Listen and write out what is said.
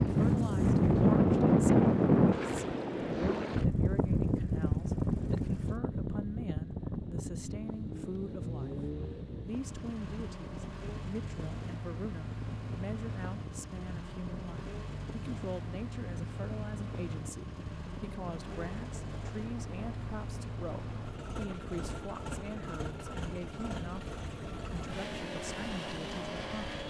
fertilized and parched in several ways, and irrigating canals that conferred upon man the sustaining food of life. These twin deities, Mitra and Varuna, measured out the span of human life. He controlled nature as a fertilizing agency. He caused grass, trees, and crops to grow. He increased flocks and herds and gave human offering. Introduction of streaming deities and prophets.